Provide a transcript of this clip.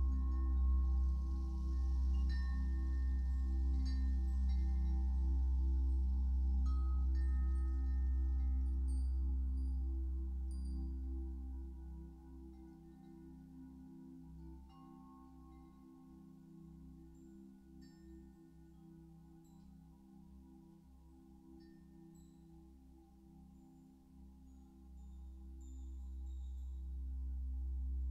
(no speech)